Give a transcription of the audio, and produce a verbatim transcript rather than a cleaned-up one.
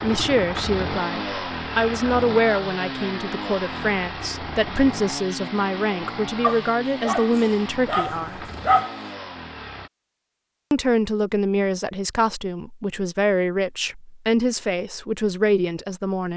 "Monsieur," she replied, "I was not aware when I came to the court of France that princesses of my rank were to be regarded as the women in Turkey are." He turned to look in the mirrors at his costume, which was very rich, and his face, which was radiant as the morning.